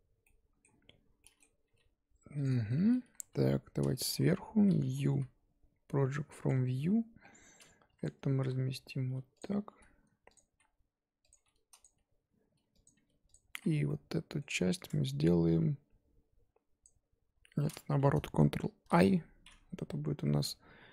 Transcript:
Угу. Так, давайте сверху. U. Project from View. Это мы разместим вот так. И вот эту часть мы сделаем... Нет, наоборот, Ctrl-I. Вот это будет у нас